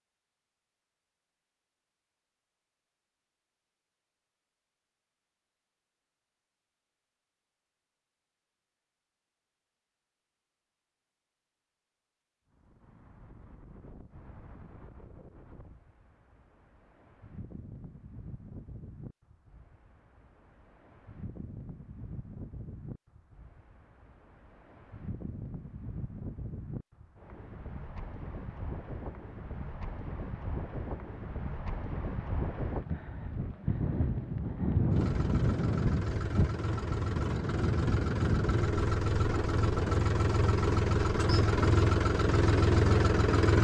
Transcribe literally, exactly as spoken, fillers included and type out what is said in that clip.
(no speech)